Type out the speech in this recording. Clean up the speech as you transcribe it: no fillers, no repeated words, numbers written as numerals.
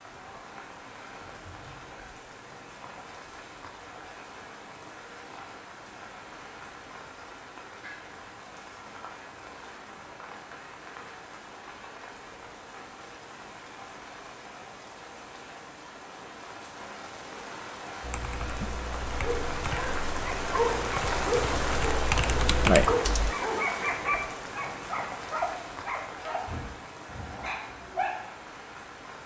Right.